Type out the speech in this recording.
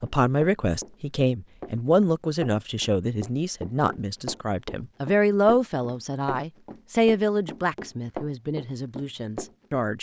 Upon my request he came, and one look was enough to show that his niece had not misdescribed him. "A very low fellow," said I. "Say a village blacksmith who has been at his ablutions." "Charge